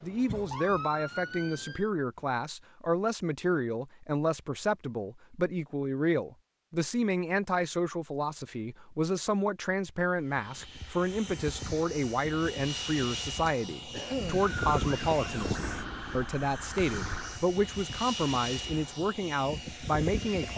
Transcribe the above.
The evils thereby affecting the superior class are less material and less perceptible, but equally real. The seeming anti-social philosophy was a somewhat transparent mask for an impetus toward a wider and freer society, toward cosmopolitanism, or to that stated, but which was compromised in its working out by making a